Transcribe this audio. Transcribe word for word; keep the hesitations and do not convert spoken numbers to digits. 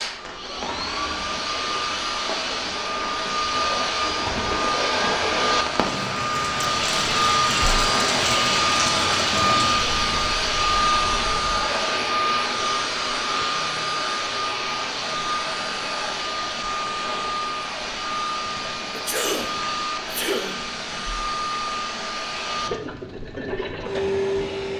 (no speech)